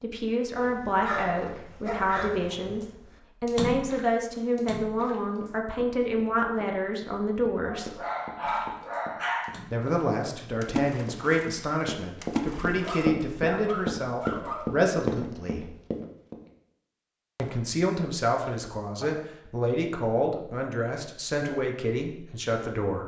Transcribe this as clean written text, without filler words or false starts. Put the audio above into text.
The pews are of black oak, with high divisions, and the names of those to whom they belong are painted in white letters on the doors. Nevertheless, to D'Artagnan's great astonishment, the pretty Kitty defended herself resolutely, and concealed himself in his closet. Milady called, undressed, sent away Kitty, and shut the door.